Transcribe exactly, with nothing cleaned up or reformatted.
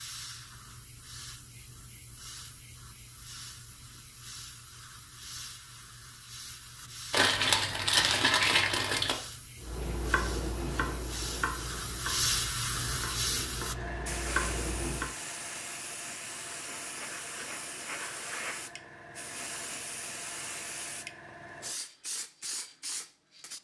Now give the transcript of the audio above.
(no speech)